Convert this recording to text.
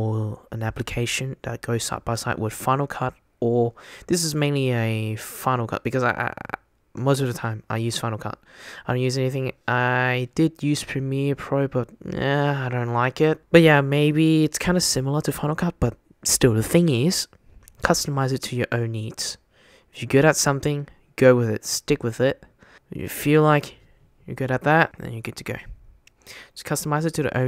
or an application that goes side by side with Final Cut, or this is mainly a Final Cut because I most of the time I use Final Cut. I don't use anything. I did use Premiere Pro, but I don't like it. But yeah, maybe it's kind of similar to Final Cut, but still, the thing is, customize it to your own needs. If you're good at something, go with it, stick with it. If you feel like you're good at that, then you're good to go. Just customize it to the own